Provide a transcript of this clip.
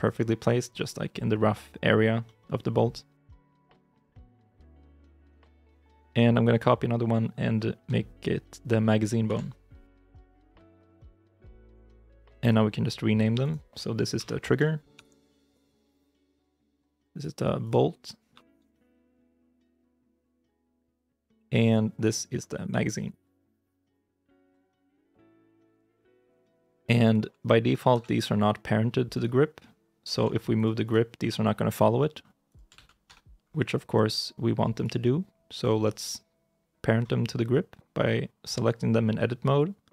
perfectly placed, just like in the rough area of the bolt. And I'm going to copy another one and make it the magazine bone. And now we can just rename them. So this is the trigger. This is the bolt. And this is the magazine. And by default, these are not parented to the grip. So if we move the grip, these are not going to follow it, which of course we want them to do. So let's parent them to the grip by selecting them in edit mode